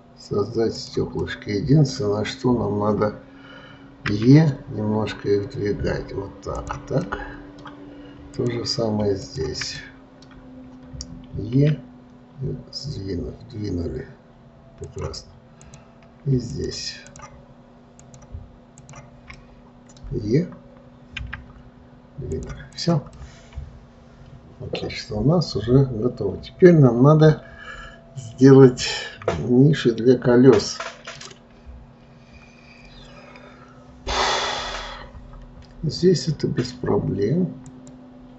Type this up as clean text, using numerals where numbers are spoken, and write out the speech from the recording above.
создать стеклышки. Единственное, что нам надо немножко их двигать. Вот так, так. То же самое здесь. Сдвинули. Прекрасно. И здесь. Двинули. Все. Отлично. У нас уже готово. Теперь нам надо сделать ниши для колес. Здесь это без проблем.